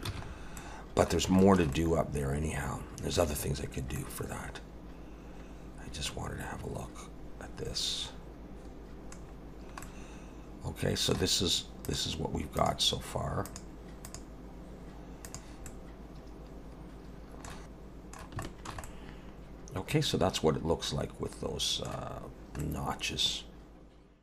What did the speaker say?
But there's more to do up there anyhow. There's other things I could do for that. I just wanted to have a look at this. Okay, so this is what we've got so far. Okay, so that's what it looks like with those notches.